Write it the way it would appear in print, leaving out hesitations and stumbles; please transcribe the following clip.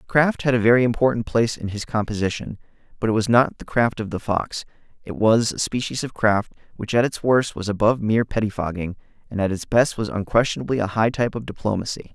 Craft had a very important place in his composition, but it was not the craft of the fox. It was a species of craft which at its worst was above mere pettifogging, and at its best was unquestionably a high type of diplomacy.